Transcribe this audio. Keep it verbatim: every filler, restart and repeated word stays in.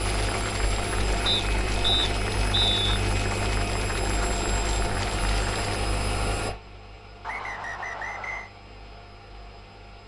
(no speech)